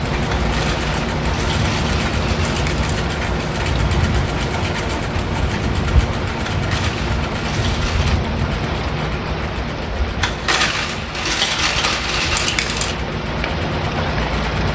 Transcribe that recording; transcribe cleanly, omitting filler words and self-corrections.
(no speech)